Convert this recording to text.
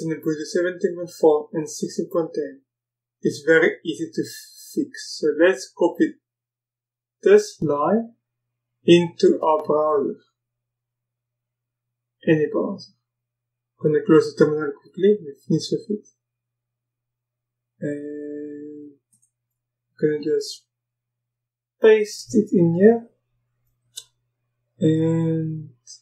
in Ubuntu 17.4 and 16.10 is very easy to fix. So let's copy this line into our browser, any browser. I'm going to close the terminal quickly, we finish with it. And I'm going to just paste it in here. And